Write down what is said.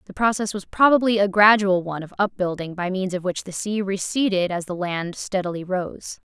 The process was probably a gradual one of upbuilding by means of which the sea receded as the land steadily rose.